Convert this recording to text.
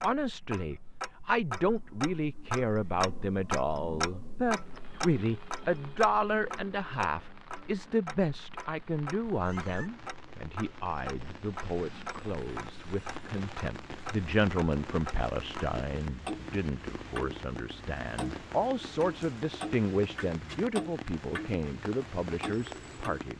Honestly, I don't really care about them at all. But really, $1.50 is the best I can do on them." And he eyed the poet's clothes with contempt. The gentleman from Palestine didn't, of course, understand. All sorts of distinguished and beautiful people came to the publisher's party.